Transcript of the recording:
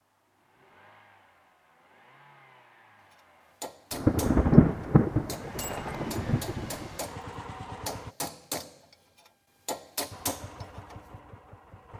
(no speech)